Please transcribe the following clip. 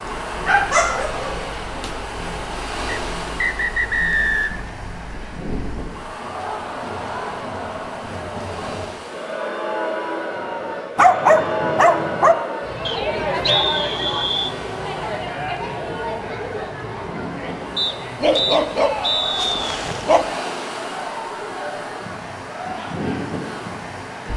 (no speech)